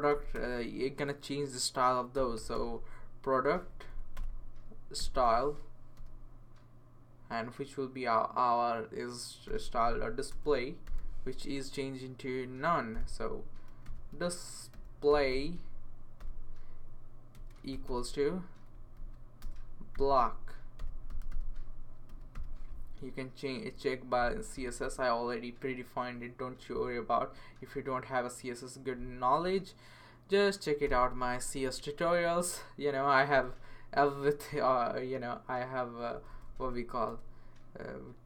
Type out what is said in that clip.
product, you're gonna change the style of those. So product style, and which will be our is style or display, which is changed into none. So display equals to block. You can check by CSS. I already predefined it, don't you worry about. If you don't have a CSS good knowledge, just check it out my CS tutorials. You know, I have everything. You know, I have what we call